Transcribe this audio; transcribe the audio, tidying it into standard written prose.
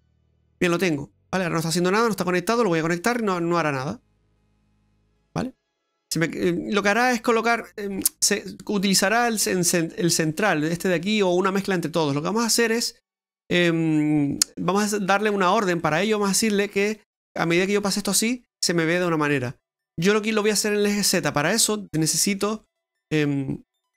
Bien, lo tengo. Vale, ahora no está haciendo nada, no está conectado, lo voy a conectar y no hará nada. ¿Vale? Lo que hará es colocar, utilizará el central, este de aquí, o una mezcla entre todos. Lo que vamos a hacer es, vamos a darle una orden para ello, vamos a decirle que a medida que yo pase esto así, se me ve de una manera. Yo lo voy a hacer en el eje Z. Para eso necesito